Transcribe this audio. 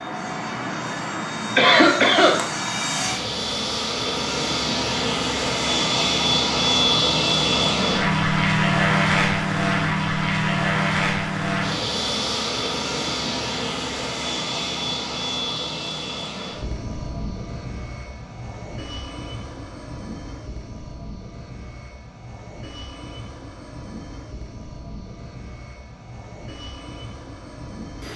(no speech)